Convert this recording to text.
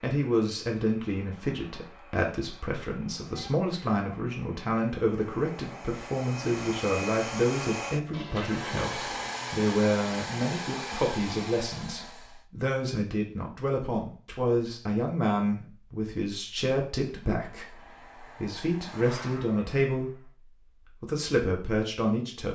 and he was evidently in a fidget at this preference of the smallest line of original talent over the corrected performances which are like those of everybody else. There were many good copies of lessons. Those I did not dwell upon. 'Twas a young man with his chair tipped back, his feet rested on a table, with a slipper perched on each toe.